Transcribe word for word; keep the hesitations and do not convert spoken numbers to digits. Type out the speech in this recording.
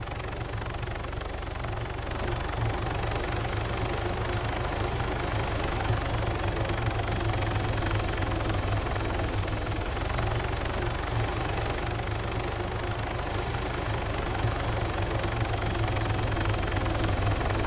(no speech)